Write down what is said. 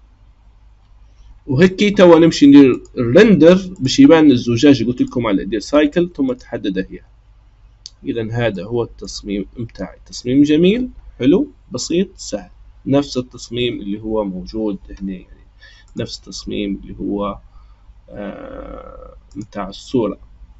وهيك توا نمشي ندير الرندر باش يبان الزجاج اللي قلت لكم عليه، ندير سايكل ثم تحدد هي. اذا هذا هو التصميم متاعي، تصميم جميل حلو بسيط سهل، نفس التصميم اللي هو موجود هنا، يعني نفس التصميم اللي هو متاع الصورة.